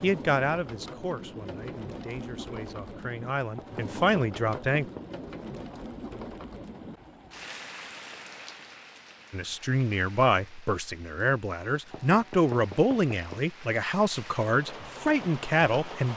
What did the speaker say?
He had got out of his course one night in the dangerous ways off Crane Island and finally dropped anchor in a stream nearby, bursting their air bladders, knocked over a bowling alley like a house of cards, frightened cattle, and